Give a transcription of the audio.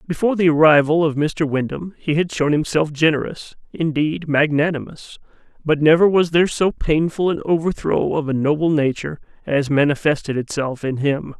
Before the arrival of Mr. Wyndham, he had shown himself generous, indeed magnanimous, but never was there so painful an overthrow of a noble nature as manifested itself in him.